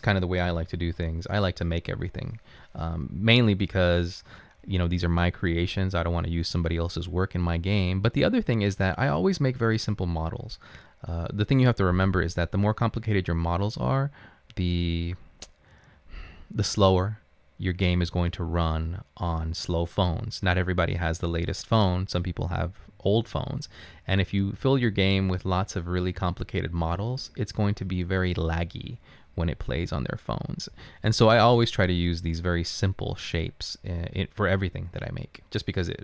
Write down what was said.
kind of the way I like to do things. I like to make everything, mainly because, you know, these are my creations. I don't want to use somebody else's work in my game. But the other thing is that I always make very simple models. The thing you have to remember is that the more complicated your models are, the slower your game is going to run on slow phones. Not everybody has the latest phone. Some people have old phones. And if you fill your game with lots of really complicated models, it's going to be very laggy when it plays on their phones. And so I always try to use these very simple shapes for everything that I make, just because